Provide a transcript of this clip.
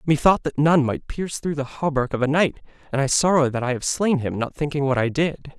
Methought that none might pierce through the hauberk of a knight, and I sorrow that I have slain him, not thinking what I did.